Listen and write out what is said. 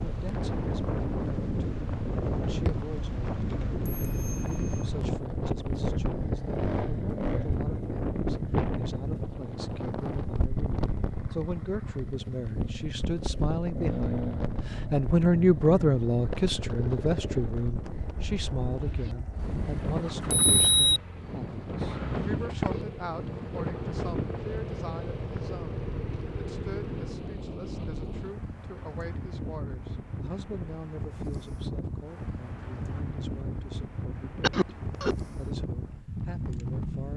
But dancing is very important. She avoids work, looking for such friends as Mrs. Jones that alone with a lot of manners is out of place capering about a room. So when Gertrude was married, she stood smiling behind her, and when her new brother-in-law kissed her in the vestry room, she smiled again, and honestly wished them happiness. Weber sorted out according to some clear design of his own, and stood as speechless as a troop to await his orders. The husband now never feels himself called upon to remind his wife to support her dignity. Let us hope, happy in their far